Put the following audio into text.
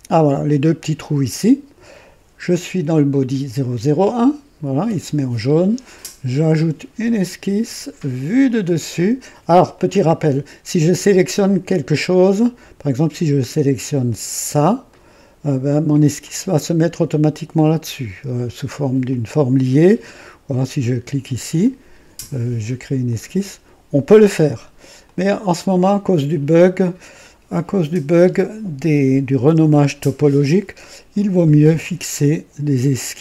Ah voilà, les deux petits trous ici. Je suis dans le body 001. Voilà, il se met en jaune. J'ajoute une esquisse vue de dessus. Alors, petit rappel, si je sélectionne quelque chose, par exemple si je sélectionne ça, mon esquisse va se mettre automatiquement là-dessus, sous forme d'une forme liée. Voilà, si je clique ici, je crée une esquisse. On peut le faire. Mais en ce moment, à cause du bug du renommage topologique, il vaut mieux fixer des esquisses